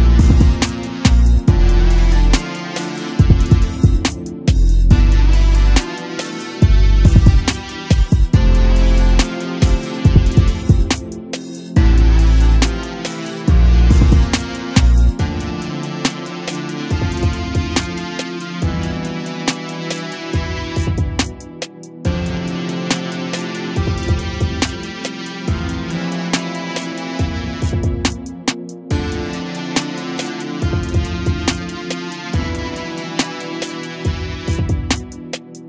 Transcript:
(no speech)